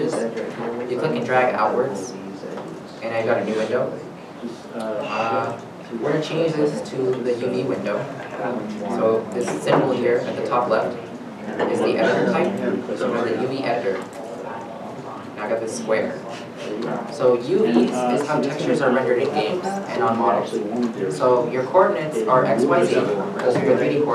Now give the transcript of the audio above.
You click and drag outwards, and I got a new window. We're going to change this to the UV window. So this symbol here at the top left is the editor type, so the UV editor. Now I got this square. So UVs is how textures are rendered in games and on models. So your coordinates are XYZ, those are your 3D coordinates.